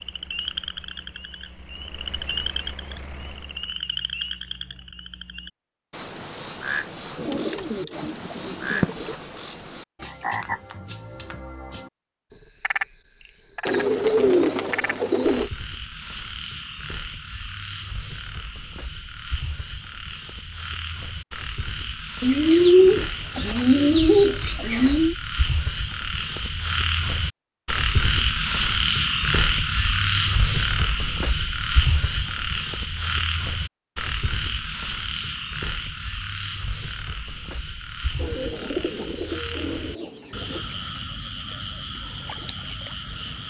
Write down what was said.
(no speech)